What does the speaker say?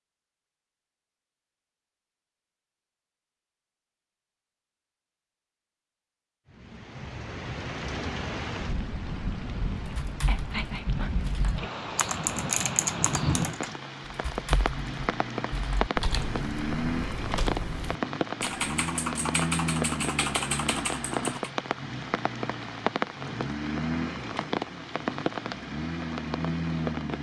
(no speech)